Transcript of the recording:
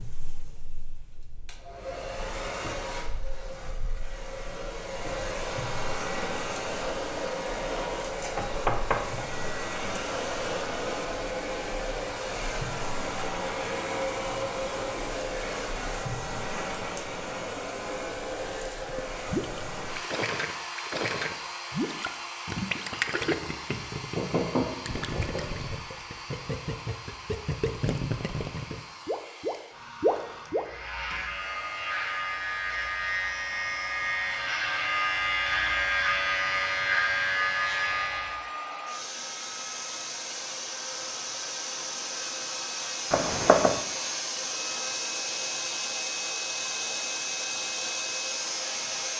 (no speech)